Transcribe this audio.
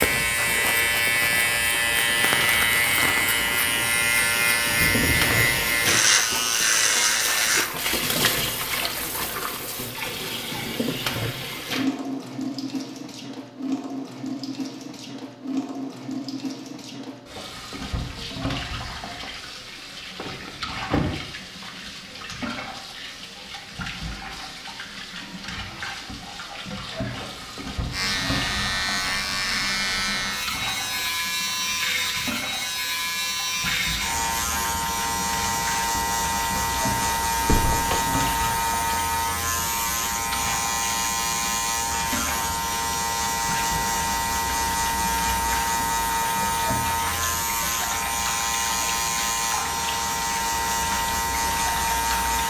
(no speech)